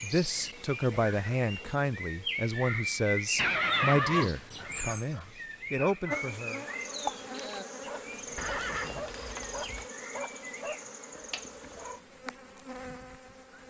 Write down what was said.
This took her by the hand kindly, as one who says, "My dear, come in." It opened for her.